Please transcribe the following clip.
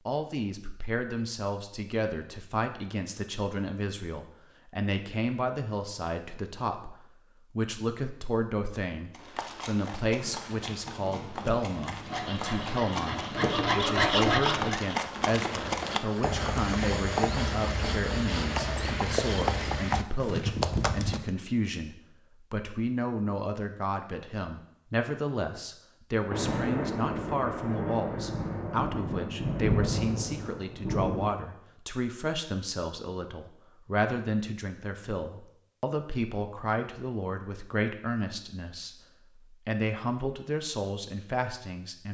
All these prepared themselves together to fight against the children of Israel. And they came by the hillside to the top, which looketh toward Dothaim, from the place which is called Belmah unto Kelmon, which is over against Ezra, for which crime they were given up to their enemies, to the sword, and to pillage, and to confusion. But we know no other God but him. Nevertheless, there were springs not far from the walls, out of which they were seen secretly to draw water, to refresh themselves a little, rather than to drink their fill. All the people cried to the Lord with great earnestness, and they humbled their souls in fastings and